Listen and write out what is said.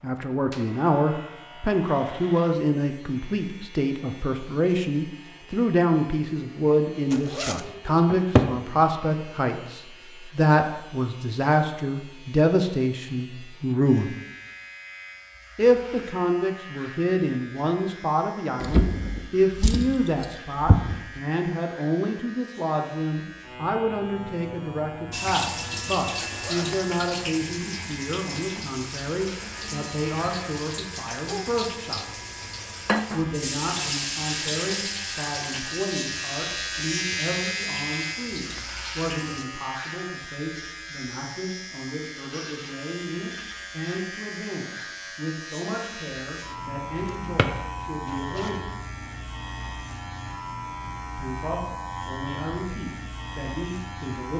After working an hour, Pencroft, who was in a complete state of perspiration, threw down the pieces of wood in disgust. Convicts on Prospect Heights! That was disaster, devastation, ruin. If the convicts were hid in one spot of the island, if we knew that spot and had only to dislodge them, I would undertake a direct attack. But is there not occasion to fear, on the contrary, that they are sure to fire the first shot? Would they not, on the contrary, by employing the cart, leave every arm free? Was it then possible to take the mattress on which Herbert was laying in it, and to advance with so much care that any bullet should be avoided? Pencroft, only I repeat, begging his little